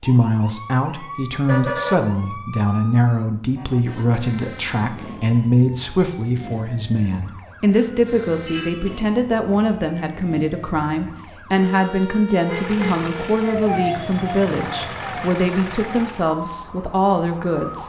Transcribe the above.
2 miles out, he turned suddenly down a narrow, deeply rutted track and made swiftly for his man. In this difficulty, they pretended that one of them had committed a crime and had been condemned to be hung a quarter of a league from the village, where they betook themselves with all their goods.